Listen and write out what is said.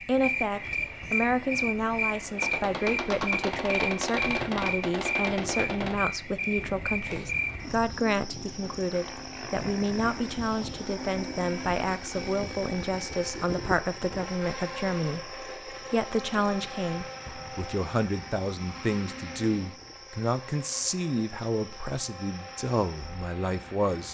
In effect, Americans were now licensed by Great Britain to trade in certain commodities and in certain amounts with neutral countries. God grant, he concluded, that we may not be challenged to defend them by acts of willful injustice on the part of the government of Germany. Yet the challenge came. With your 100,000 things to do, cannot conceive how oppressively dull my life was.